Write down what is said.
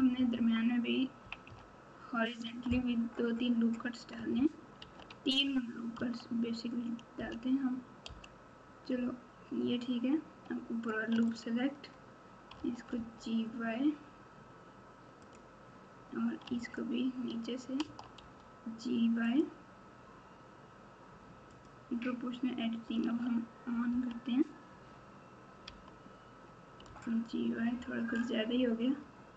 हमने दरमियान में भी हॉरिजेंटली भी 2-3 लूप कट्स डालने, 3 लूप कट्स बेसिकली डालते हैं हम। चलो ये ठीक है। अब ऊपर वाला लूप सेलेक्ट, इसको GY और इसको भी नीचे से GY प्रोपोर्शनल एडिटिंग अब हम ऑन करते हैं। GY थोड़ा कुछ ज़्यादा ही हो गया।